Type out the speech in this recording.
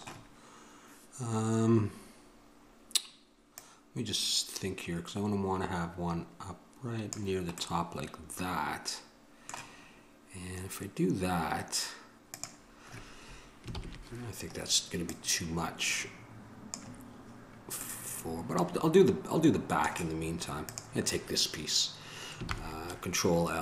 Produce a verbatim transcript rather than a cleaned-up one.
Um, let me just think here, because I'm going to want to have one up right near the top like that. And if I do that, I think that's going to be too much for, but I'll, I'll do the I'll do the back in the meantime. I'm going to take this piece, uh, Control L.